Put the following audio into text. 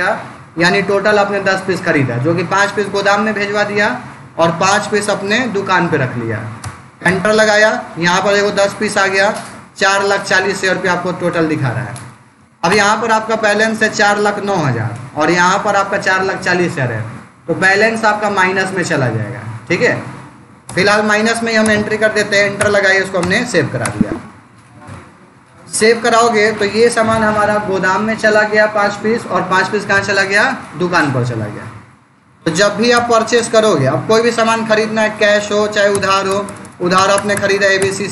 यानी टोटल आपने 10 पीस खरीदा, जो कि 5 पीस गोदाम में भेजवा दिया और 5 पीस अपने दुकान पे रख लिया। एंटर लगाया, यहाँ पर देखो 10 पीस आ गया, 4,40,000 रुपये आपको टोटल दिखा रहा है। अब यहाँ पर आपका बैलेंस है 4,09,000 और यहाँ पर आपका 4,40,000 है, तो बैलेंस आपका माइनस में चला जाएगा। ठीक है, फिलहाल माइनस में हम एंट्री कर देते हैं। एंटर लगाइए, उसको हमने सेव करा दिया। सेव कराओगे तो ये सामान हमारा गोदाम में चला गया 5 पीस, और 5 पीस कहाँ चला गया? दुकान पर चला गया। तो जब भी आप परचेस करोगे, अब कोई भी सामान खरीदना है, कैश हो चाहे उधार हो, उधार आपने खरीदा ABC